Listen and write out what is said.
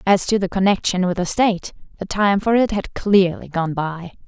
As to the connection with the state, the time for it had clearly gone by.